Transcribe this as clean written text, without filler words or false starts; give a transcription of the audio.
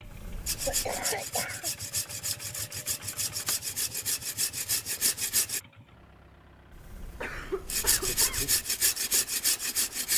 (no speech)